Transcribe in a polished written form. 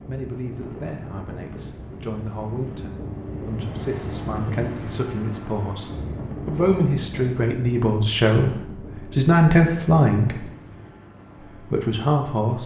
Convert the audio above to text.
Many believe that the bear hibernates during the whole winter and subsists by mechanically sucking its paws. But Roman history great Nebo's show it is 9/10 flying, which was half horse